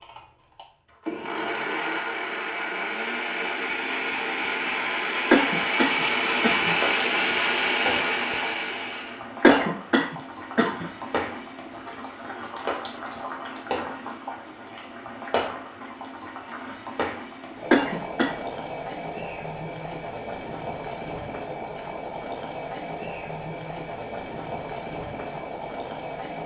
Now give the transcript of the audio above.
(no speech)